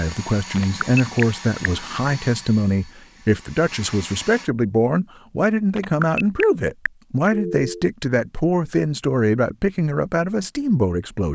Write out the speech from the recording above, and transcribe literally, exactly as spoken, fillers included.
the questionings. And, of course, that was high testimony. If the Duchess was respectably born, why didn't they come out and prove it? Why did they stick to that poor, thin story about picking her up out of a steamboat explosion?